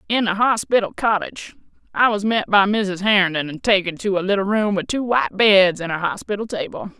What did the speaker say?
In the hospital cottage, I was met by Mrs. Harrington and taken to a little room with 2 white beds and a hospital table.